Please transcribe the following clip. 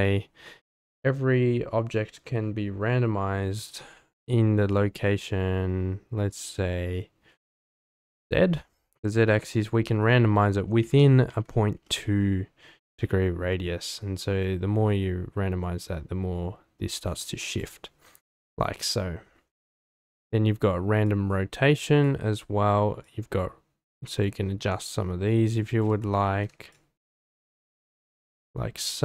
every object can be randomized in the location, let's say Z, the Z-axis. We can randomize it within a 0.2 degree radius, and so the more you randomize that, the more this starts to shift, like so. Then you've got random rotation as well. You've got, so you can adjust some of these if you would like so.